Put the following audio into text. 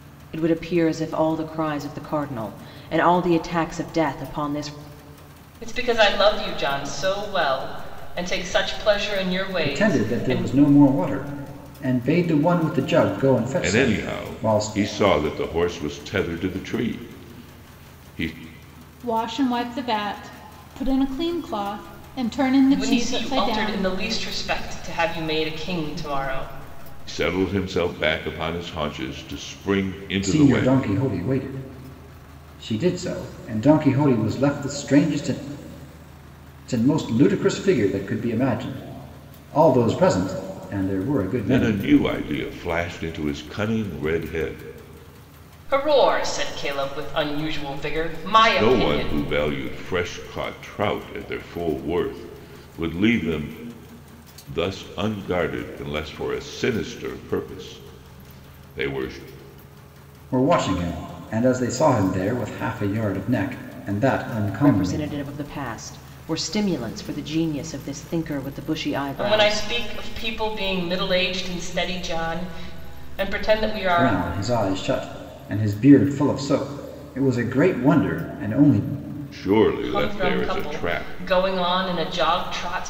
It would appear as if all the cries of the Cardinal, and all the attacks of death upon this... It's because I love you, John, so well, and take such pleasure in your ways. Pretended that there was no more water, and bade the one with the jug go and fetch some. And anyhow, whilst he saw that the horse was tethered to the tree. He... Wash and wipe the bat, put in a clean cloth, and turn in the cheese upside down. Wouldn't see you altered in the least respect to have you made a king tomorrow. He settled himself back upon his haunches to spring into the way. Don Quixote waited. She did so, and Don Quixote was left the strangest and most ludicrous figure that could be imagined. All those present, and there were a good many. Then a new idea flashed into his cunning red head. "Hurrah!" said Caleb with unusual vigor. "My opinion." No one who valued fresh-caught trout at their full worth would leave them thus unguarded unless for a sinister purpose. They were watching him, and as they saw him there with half a yard of neck, and that uncommonly representative of the past, were stimulants for the genius of this thinker with the bushy eyebrows. And when I speak of people being middle-aged and steady, John, and pretend that we are... Brown, his eyes shut, and his beard full of soap. It was a great wonder, and only... Surely left there as a trap. Going on in a jog trot